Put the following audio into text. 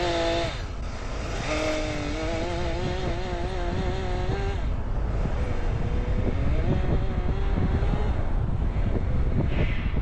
(no speech)